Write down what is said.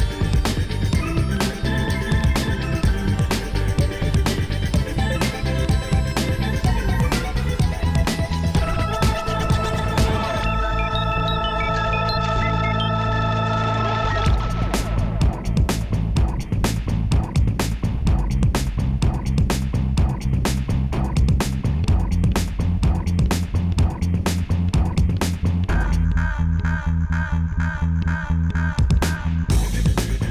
(no speech)